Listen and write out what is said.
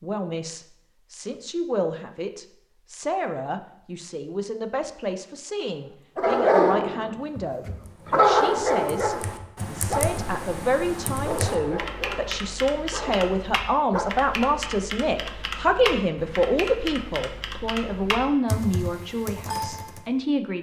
Well, miss, since you will have it, Sarah, you see, was in the best place for seeing, being at the right-hand window. And she said at the very time too, that she saw Miss Hare with her arms about Master's neck, hugging him before all the people. Boy of a well-known New York jewelry house, and he agreed